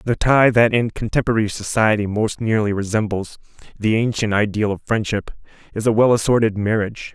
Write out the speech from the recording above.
The tie that in contemporary society most nearly resembles the ancient ideal of friendship is a well-assorted marriage.